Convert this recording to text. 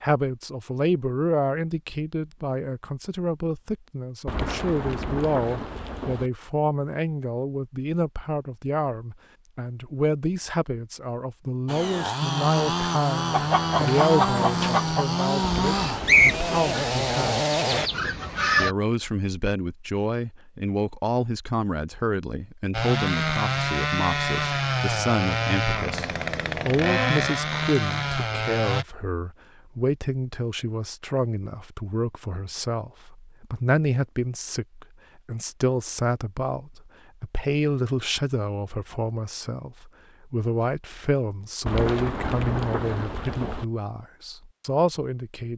Habits of labor are indicated by a considerable thickness of the shoulders below, where they form an angle with the inner part of the arm, and where these habits are of the lowest menial kind, the elbows are turned outward, the palm of the hand. He arose from his bed with joy, and woke all his comrades hurriedly, and told them the prophecy of Mopsus, the son of Ampycus. Old Mrs. Quinn took care of her, waiting till she was strong enough to work for herself. But Nanny had been sick, and still sat about, a pale little shadow of her former self, with a white film slowly coming over her pretty blue eyes. This also indicates